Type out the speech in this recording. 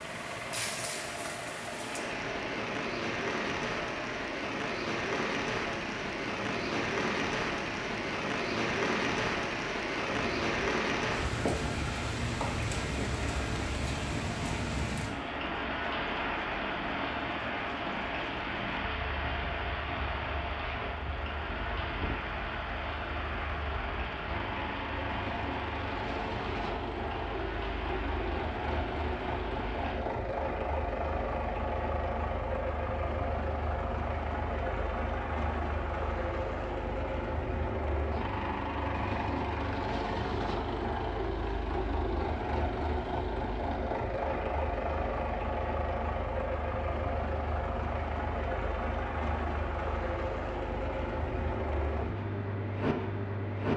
(no speech)